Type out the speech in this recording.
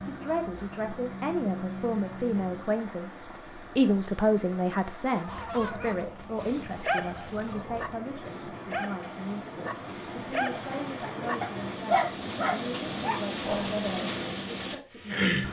He dreaded addressing any other form of female acquaintance, even supposing they had sense, or spirit, or interest enough to undertake her mission with night and interval, between the shame of that notion and self, and the original work on the